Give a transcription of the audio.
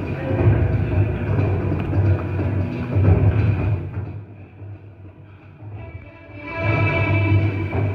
(no speech)